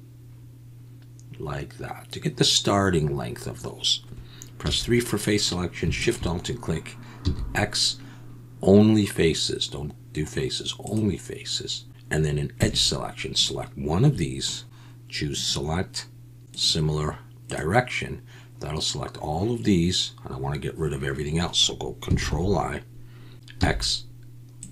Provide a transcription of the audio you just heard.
like that to get the starting length of those. Press 3 for face selection, Shift Alt and click X, only faces, don't do faces, only faces. And then in edge selection, select one of these, choose select similar direction. That'll select all of these, and I want to get rid of everything else. So go Control I, X,